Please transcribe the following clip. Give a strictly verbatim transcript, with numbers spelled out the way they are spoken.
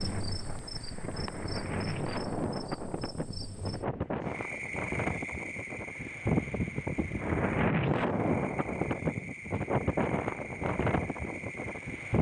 (no speech)